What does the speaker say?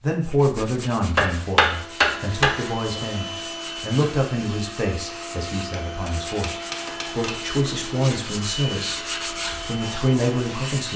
Then poor Brother John came forward, and took the boy's hand, and looked up into his face as he sat upon his horse. For the choicest wines from the cellars, from the 3 neighboring provinces,